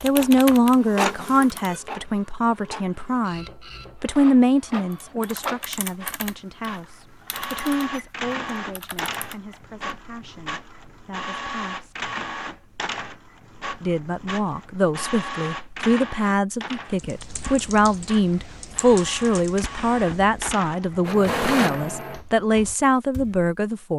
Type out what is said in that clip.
There was no longer a contest between poverty and pride, between the maintenance or destruction of his ancient house, between his old engagement and his present passion. That was past. Did but walk, though swiftly, through the paths of the thicket, which Ralph deemed full surely was part of that side of the wood Perilous that lay south of the Burg of the Forest.